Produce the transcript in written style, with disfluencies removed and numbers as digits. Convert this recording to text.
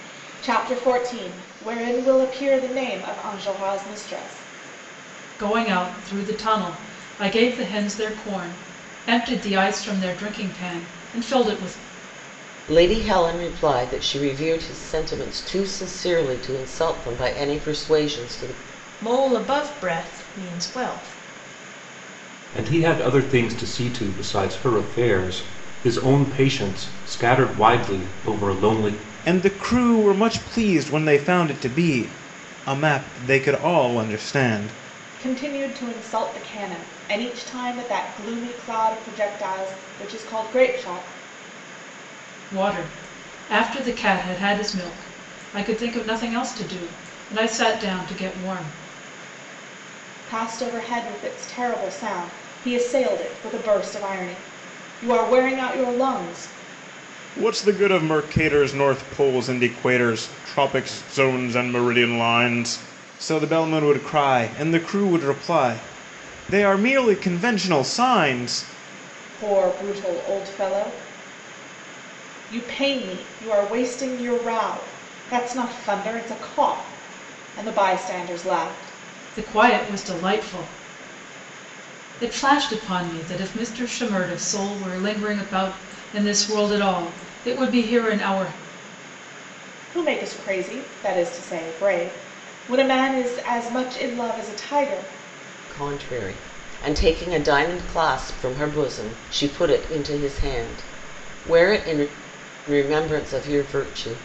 Chapter 14, wherein will appear the name of Enjolras' mistress. Going out through the tunnel, I gave the hens their corn, emptied the ice from their drinking pan, and filled it with... Lady Helen replied that she revered his sentiments too sincerely to insult them by any persuasions to the... Mole above breath means wealth. And he had other things to see to besides her affairs, his own patients scattered widely over a lonely... And the crew were much pleased when they found it to be a map they could all understand. Continued to insult the cannon, and each time with that gloomy cloud of projectiles which is called grape shot. Water. After the cat had had his milk, I could think of nothing else to do, and I sat down to get warm. Passed overhead with its terrible sound, he assailed it with a burst of irony. You are wearing out your lungs. What's the good of Mercator's North Poles and Equators, tropics, zones, and meridian lines? So the bellman would cry, and the crew would reply, they are merely conventional signs. Poor, brutal old fellow. You pain me. You are wasting your row. That's not thunder, it's a cough. And the bystanders laughed. The quiet was delightful. It flashed upon me that if Mr. Shimerda's soul were lingering about in this world at all, it would be here in our... Who make us crazy, that is to say, brave, when a man is as much in love as a tiger. Contrary. And taking a diamond clasp from her bosom, she put it into his hand. Wear it in remembrance of your virtue.